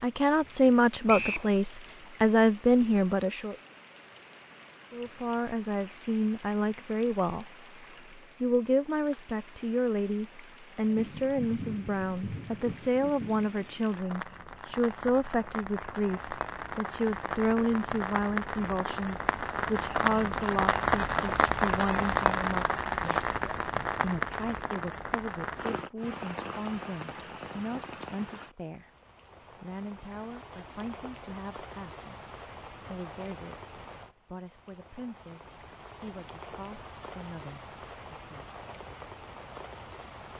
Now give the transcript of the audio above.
I cannot say much about the place, as I have been here but a short. So far as I have seen, I like very well. You will give my respect to your lady, and Mr. and Mrs. Brown. At the sale of one of her children, she was so affected with grief that she was thrown into violent convulsions, which caused the loss of her speech to run into her mouth. Yes, in a trice it was covered with good food and strong drink, enough and to spare. Land and power are fine things to have after. It was their good. But as for the princess, he was betrothed to another, he said.